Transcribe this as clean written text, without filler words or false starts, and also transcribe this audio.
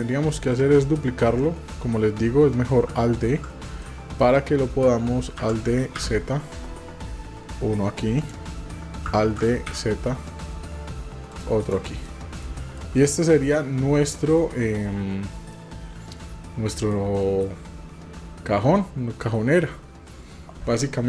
tendríamos que hacer es duplicarlo. Como les digo, es mejor Alt D para que lo podamos Alt D Z, uno aquí, Alt D Z, otro aquí, y este sería nuestro cajonera básicamente.